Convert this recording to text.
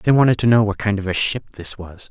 They wanted to know what kind of a ship this was.